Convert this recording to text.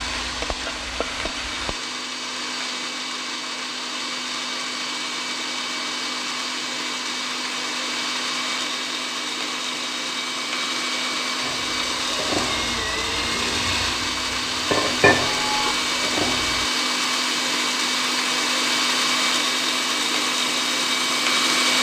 (no speech)